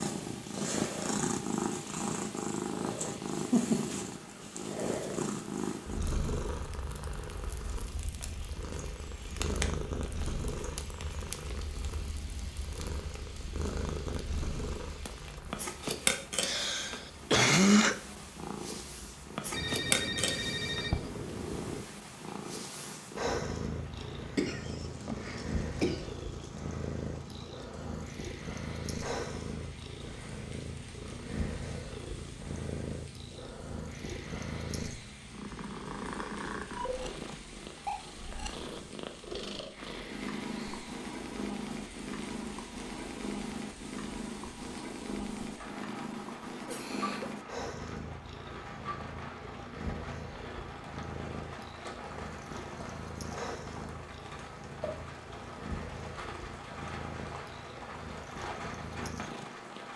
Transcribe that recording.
(no speech)